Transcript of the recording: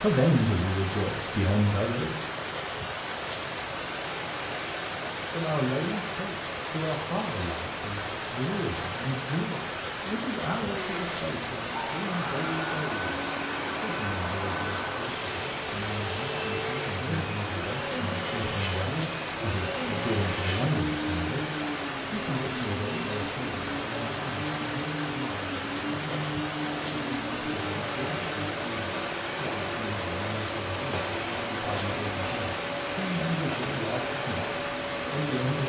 How then do you read what's beyond others? In our lowly state, we are part of life and real and pure. This is our little space of daily babies.